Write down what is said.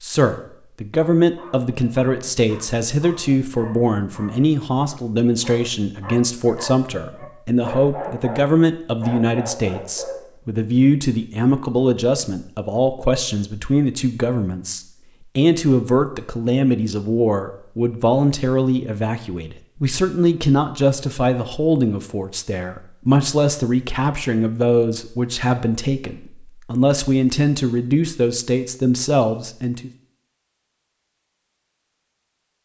Sir, the government of the Confederate States has hitherto forborne from any hostile demonstration against Fort Sumter, in the hope that the government of the United States, with a view to the amicable adjustment of all questions between the two governments, and to avert the calamities of war, would voluntarily evacuate it. We certainly cannot justify the holding of forts there, much less the recapturing of those which have been taken, unless we intend to reduce those states themselves into